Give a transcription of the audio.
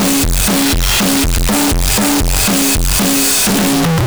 (no speech)